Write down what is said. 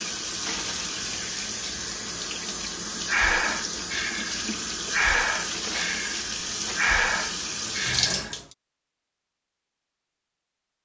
(no speech)